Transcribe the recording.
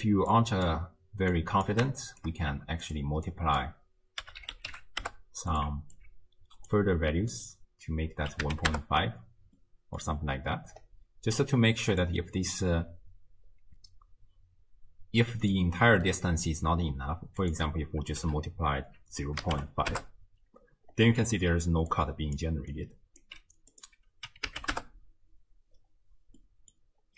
If you aren't very confident, we can actually multiply some further values to make that 1.5 or something like that, just to make sure that if this if the entire distance is not enough, for example, if we just multiply 0.5, then you can see there is no cut being generated.